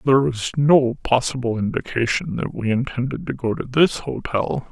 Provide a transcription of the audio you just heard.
There was no possible indication that we intended to go to this hotel.